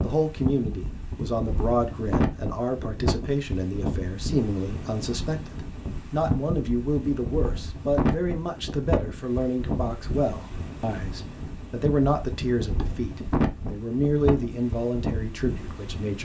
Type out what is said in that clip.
The whole community was on the broad grid, and our participation in the affair seemingly unsuspected. Not one of you will be the worse, but very much the better for learning to box well. That they were not the tears of defeat. They were merely the involuntary tribute which nature